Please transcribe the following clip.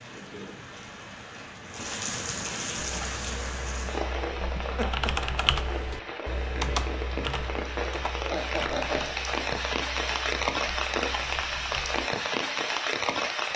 (no speech)